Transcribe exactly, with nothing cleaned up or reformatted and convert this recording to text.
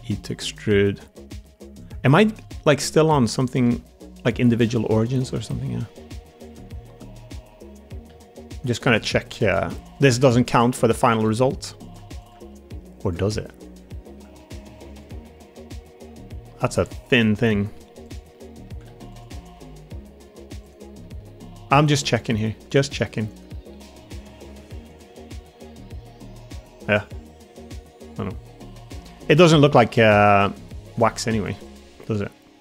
heat to extrude. Am I like still on something like individual origins or something? Yeah. Just gonna check. Uh, this doesn't count for the final result, or does it? That's a thin thing. I'm just checking here. Just checking. Yeah. I don't know. It doesn't look like uh, wax anyway, does it?